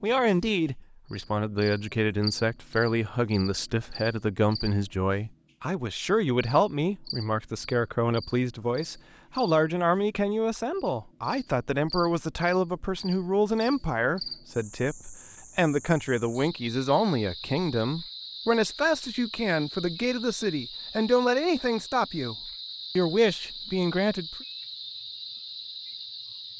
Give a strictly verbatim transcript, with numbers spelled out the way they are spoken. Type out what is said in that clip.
"We are indeed," responded the educated insect, fairly hugging the stiff head of the Gump in his joy. "I was sure you would help me," remarked the Scarecrow in a pleased voice. "How large an army can you assemble?" "I thought that Emperor was the title of a person who rules an empire," said Tip, "and the country of the Winkies is only a kingdom." "Run as fast as you can for the gate of the city, and don't let anything stop you." "Your wish being granted,